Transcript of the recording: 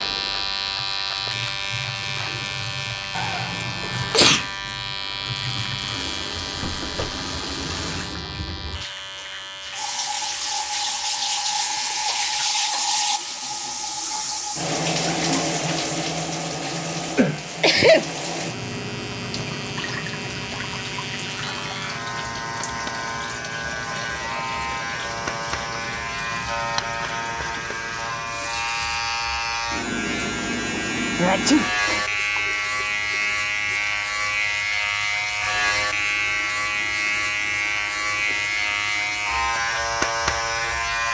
(no speech)